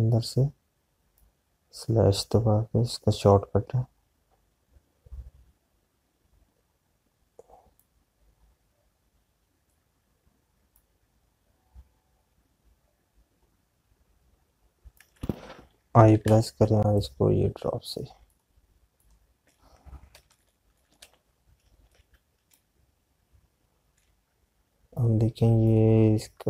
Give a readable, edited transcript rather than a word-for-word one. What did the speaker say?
अंदर से स्लैश दबा के इसका शॉर्टकट है। आई प्रेस करें और इसको ये ड्रॉप से हम देखें ये इसका